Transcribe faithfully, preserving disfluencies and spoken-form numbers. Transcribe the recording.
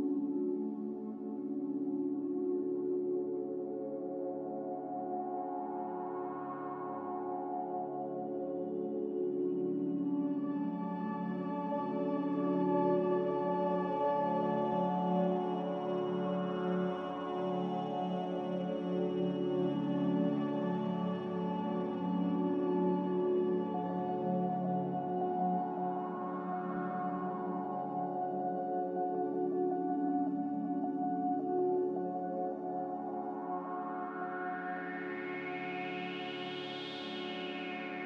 (no speech)